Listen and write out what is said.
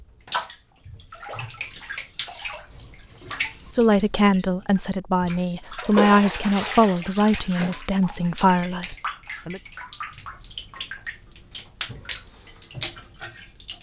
So light a candle and set it by me, for my eyes cannot follow the writing in this dancing firelight.